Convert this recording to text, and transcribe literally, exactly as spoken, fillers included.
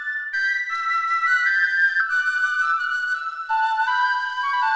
(no speech)